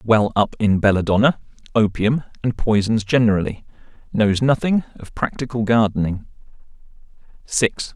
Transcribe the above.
well up in belladonna, opium, and poisons generally. Knows nothing of practical gardening. 6.